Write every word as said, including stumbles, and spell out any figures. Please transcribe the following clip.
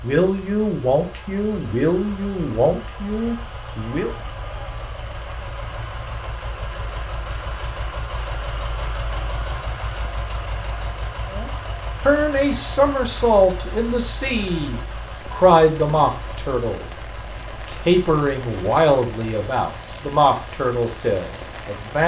Will you, won't you, will you, won't you, will... Turn a somersault in the sea, cried the Mock Turtle, capering wildly about. The Mock Turtle said,